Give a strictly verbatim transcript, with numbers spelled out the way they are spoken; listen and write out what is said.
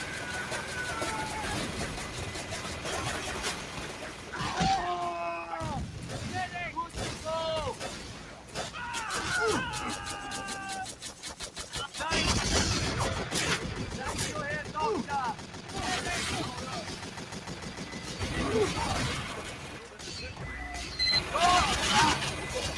(no speech)